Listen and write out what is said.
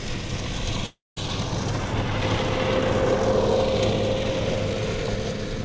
(no speech)